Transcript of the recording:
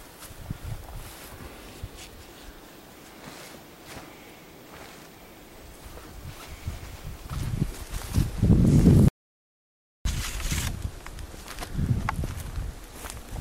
(no speech)